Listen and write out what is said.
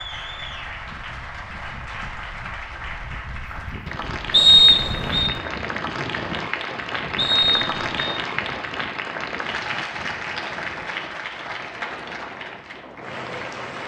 (no speech)